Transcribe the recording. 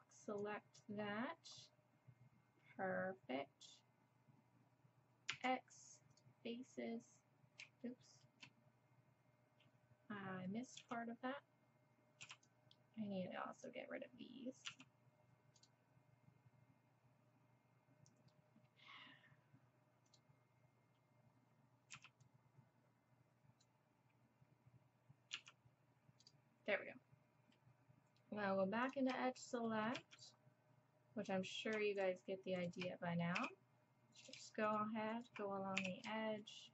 select that. Perfect. X faces. Oops. I missed part of that. I need to also get rid of these. There we go. Now go back into Etch Select, which I'm sure you guys get the idea by now. Just go ahead, go along the edge,